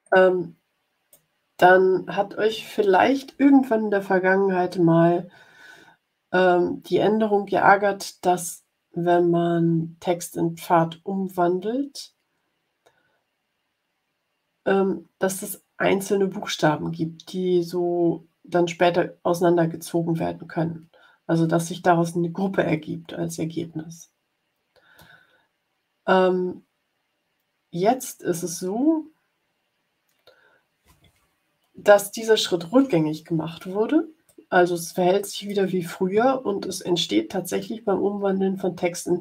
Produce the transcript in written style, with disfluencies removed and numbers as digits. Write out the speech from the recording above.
Dann hat euch vielleicht irgendwann in der Vergangenheit mal, die Änderung geärgert, dass, wenn man Text in Pfad umwandelt, dass es einzelne Buchstaben gibt, die so dann später auseinandergezogen werden können. Also, dass sich daraus eine Gruppe ergibt als Ergebnis. Jetzt ist es so, dass dieser Schritt rückgängig gemacht wurde. Also, es verhält sich wieder wie früher und es entsteht tatsächlich beim Umwandeln von Text in